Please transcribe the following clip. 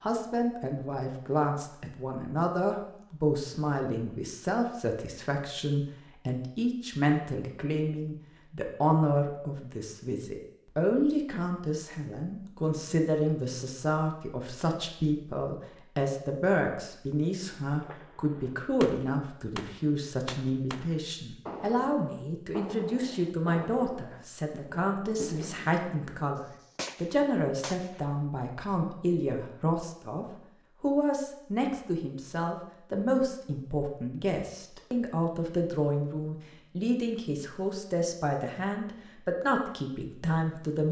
Husband and wife glanced at one another, both smiling with self-satisfaction and each mentally claiming the honor of this visit. Only Countess Helen, considering the society of such people as the Bergs beneath her, could be cruel enough to refuse such an invitation. "Allow me to introduce you to my daughter," said the Countess with heightened color. The general sat down by Count Ilya Rostov, who was, next to himself, the most important guest. Out of the drawing room, leading his hostess by the hand, but not keeping time to the